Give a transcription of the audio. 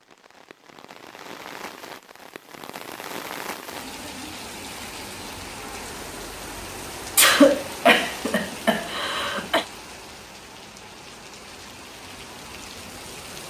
(no speech)